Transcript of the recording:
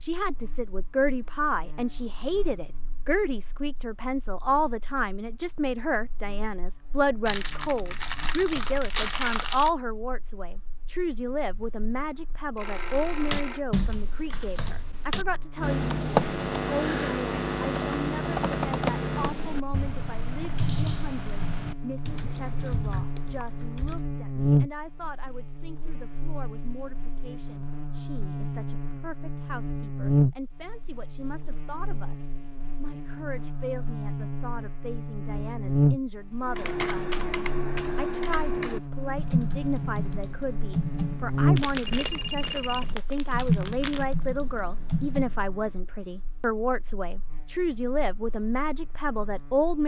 She had to sit with Gertie Pye, and she hated it. Gertie squeaked her pencil all the time, and it just made her, Diana's, blood run cold. Ruby Gillis had charmed all her warts away. True's you live with a magic pebble that old Mary Jo from the creek gave her. I forgot to tell you. Oh, Diana, I shall never forget that awful moment if I lived to be 100. Mrs. Chester Ross just looked at me, and I thought I would sink through the floor with mortification. She is such a perfect housekeeper, and fancy what she must have thought of us. My courage fails me at the thought of facing Diana's injured mother. I tried to be as polite and dignified as I could be, for I wanted Mrs. Chester Ross to think I was a ladylike little girl, even if I wasn't pretty. Her warts away. True's you live with a magic pebble that old